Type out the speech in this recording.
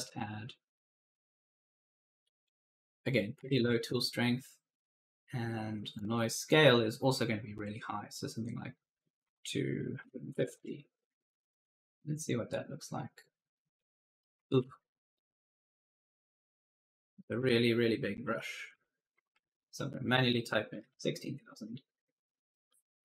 add. Again, pretty low tool strength, and the noise scale is also going to be really high, so something like 250. Let's see what that looks like. Oop. A really, really big brush. So I'm going to manually type in 16,000.